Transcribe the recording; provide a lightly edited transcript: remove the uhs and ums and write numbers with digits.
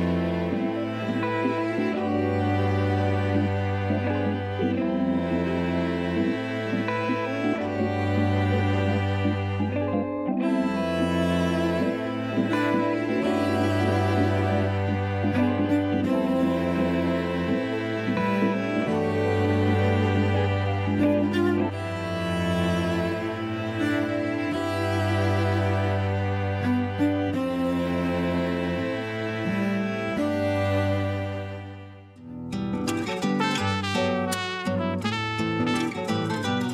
(no speech)